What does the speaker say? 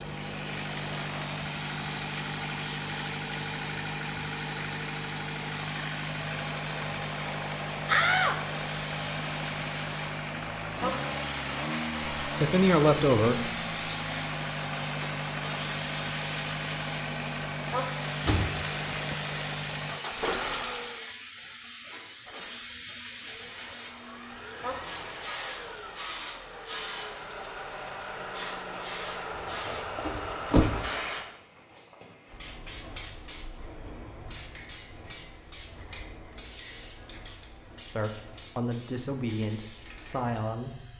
If any are left over, on the disobedient scion